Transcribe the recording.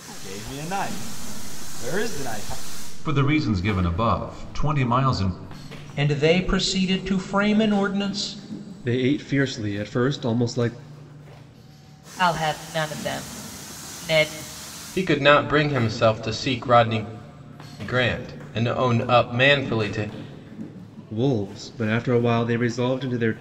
gave me a knife. Where is the knife? For the reasons given above, 20 miles in... And they proceeded to frame an ordinance. They ate fiercely at first, almost like... I'll have none of them, Ned. He could not bring himself to seek Rodney Grant and to own up manfully to wolves, but after a while they resolved into their